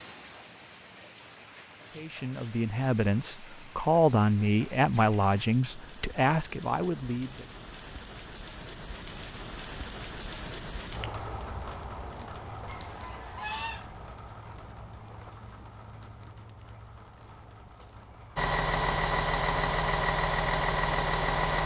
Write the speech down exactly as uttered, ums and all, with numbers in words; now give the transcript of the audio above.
a notification of the inhabitants called on me at my lodgings to ask if I would leave the